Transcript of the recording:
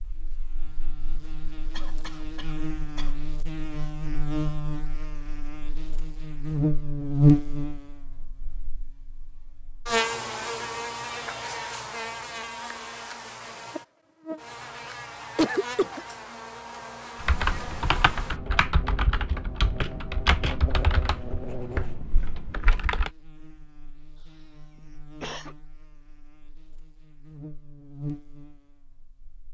(no speech)